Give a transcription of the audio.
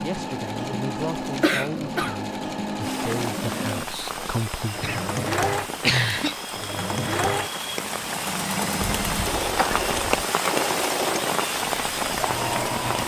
Yesterday, when we brought in all we had, we filled the house completely.